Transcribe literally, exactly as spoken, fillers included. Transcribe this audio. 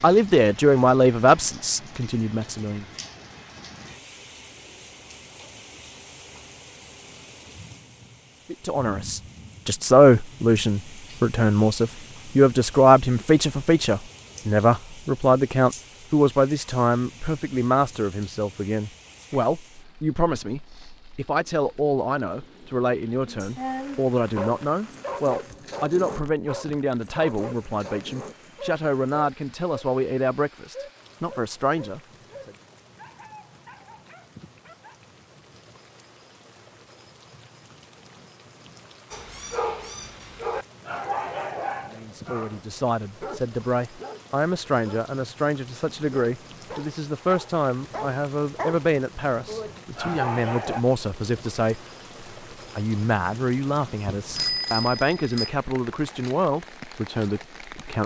I lived there during my leave of absence, continued Maximilian. Fit to honour us. Just so, Lucian, returned Morcerf. You have described him feature for feature. Never, replied the Count, who was by this time perfectly master of himself again. Well, you promise me, if I tell all I know, to relate in your turn all that I do not know? Well, I do not prevent your sitting down to table, replied Beauchamp. Chateau Renard can tell us while we eat our breakfast. Not for a stranger. Means already decided, said Debray. I am a stranger, and a stranger to such a degree, that this is the first time I have ever been at Paris. The two young men looked at Morcerf as if to say, Are you mad, or are you laughing at us? Are my bankers in the capital of the Christian world? Returned the Count